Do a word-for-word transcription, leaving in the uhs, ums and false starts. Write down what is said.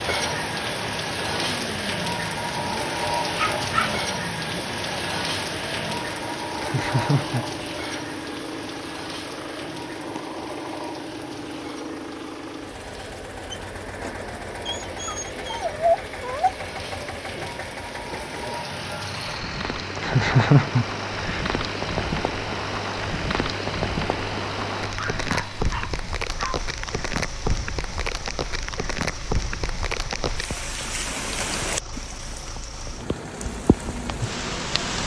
(no speech)